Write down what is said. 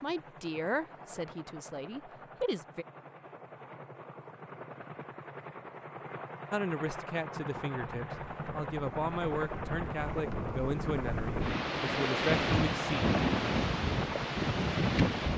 "My dear," said he to his lady, "it is not an aristocrat to the fingertips. I'll give up all my work, turn Catholic, and go into a nunnery, which will respect you exceedingly."